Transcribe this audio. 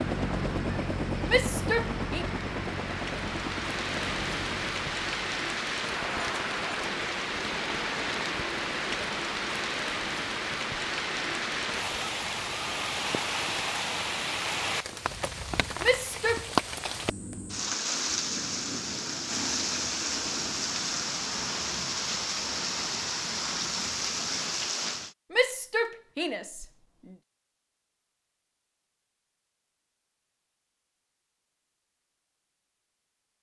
Mr. Beep. Penis.